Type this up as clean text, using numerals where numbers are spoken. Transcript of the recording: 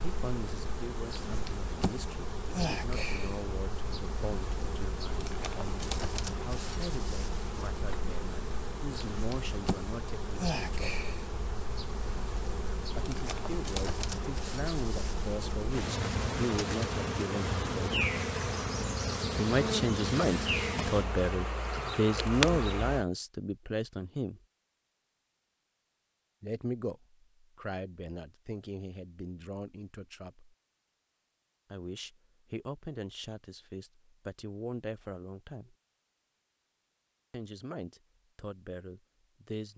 He convinces everyone something of a mystery. He does not know what the boat do and how terrible what had been. His emotions were not yet mature, but in his fevers, his plan was a course for which he would not have given his body. He might change his mind, thought Beryl. There is no reliance to be placed on him. "Let me go," cried Bernard, thinking he had been drawn into a trap. "I wish." He opened and shut his fist, but he won't die for a long time. Change his mind, thought Beryl. There is